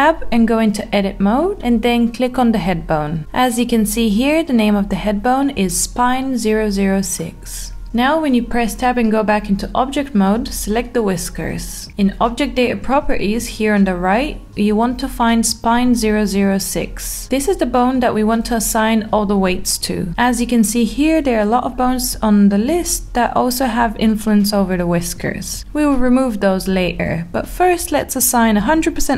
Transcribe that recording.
tab and go into edit mode and then click on the head bone. As you can see here, the name of the head bone is Spine 006. Now when you press tab and go back into object mode, select the whiskers. In object data properties here on the right, you want to find Spine 006. This is the bone that we want to assign all the weights to. As you can see here, there are a lot of bones on the list that also have influence over the whiskers. We will remove those later, but first let's assign 100%